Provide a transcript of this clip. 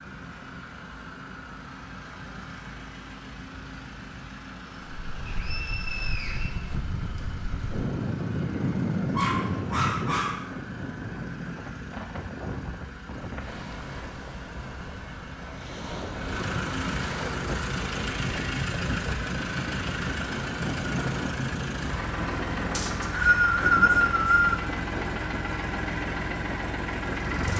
(no speech)